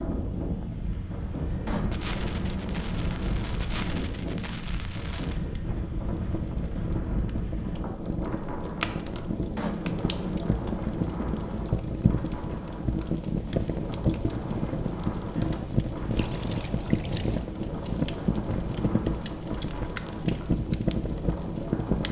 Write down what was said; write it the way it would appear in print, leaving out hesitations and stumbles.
(no speech)